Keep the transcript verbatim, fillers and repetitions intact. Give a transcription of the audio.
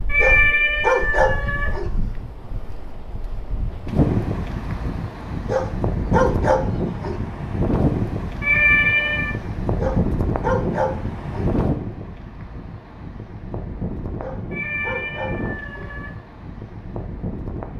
(no speech)